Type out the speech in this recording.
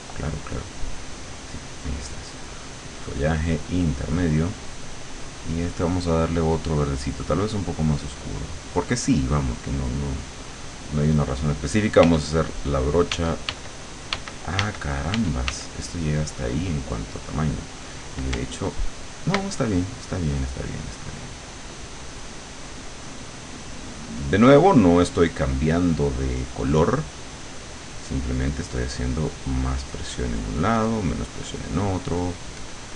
Claro. Sí, ahí está. Follaje intermedio. Y este vamos a darle otro verdecito, tal vez un poco más oscuro. Porque sí, vamos, que no hay una razón específica. Vamos a hacer la brocha. Ah, carambas. Esto llega hasta ahí en cuanto a tamaño. Y de hecho, no, está bien. De nuevo, no estoy cambiando de color. Simplemente estoy haciendo más presión en un lado, menos presión en otro.